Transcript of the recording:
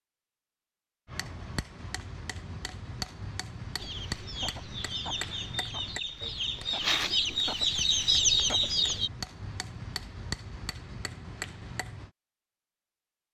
(no speech)